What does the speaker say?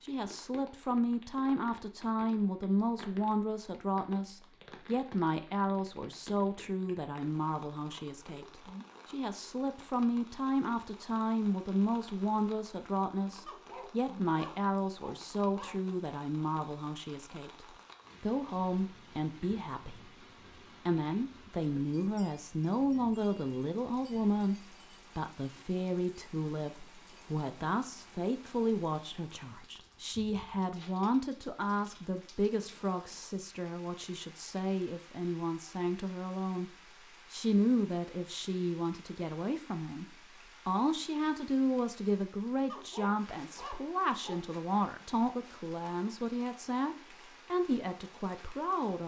She has slipped from me time after time with the most wondrous adroitness, yet my arrows were so true that I marvel how she escaped. She has slipped from me time after time with the most wondrous adroitness, yet my arrows were so true that I marvel how she escaped. Go home and be happy. And then they knew her as no longer the little old woman, but the fairy Tulip, who had thus faithfully watched her charge. She had wanted to ask the biggest frog's sister what she should say if anyone sang to her alone. She knew that if she wanted to get away from him, all she had to do was to give a great jump and splash into the water. Told the clams what he had said, and he acted quite proud